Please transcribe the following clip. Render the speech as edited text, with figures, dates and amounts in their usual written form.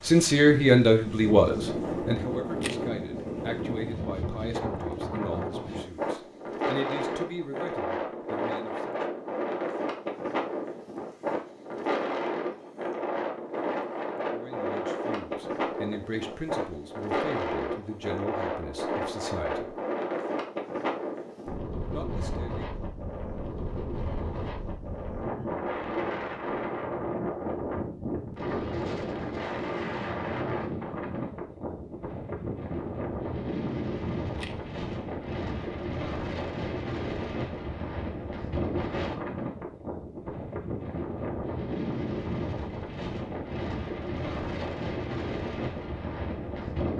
Sincere he undoubtedly was, and however misguided, actuated by pious motives in all his pursuits. And it is to be regretted that a man of such views and embraced principles more favorable to the general happiness of society. Notwithstanding,